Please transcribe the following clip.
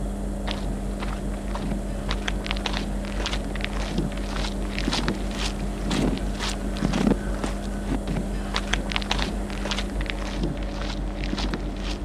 (no speech)